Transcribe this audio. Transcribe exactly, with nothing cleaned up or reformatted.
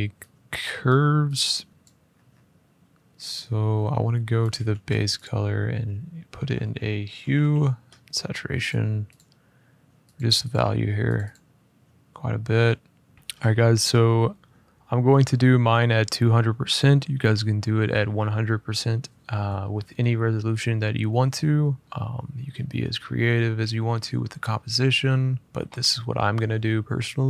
curves. So I want to go to the base color and put it in a hue, saturation, reduce the value here quite a bit. All right, guys, so I'm going to do mine at two hundred percent. You guys can do it at one hundred percent uh, with any resolution that you want to. Um, you can be as creative as you want to with the composition, but this is what I'm going to do personally.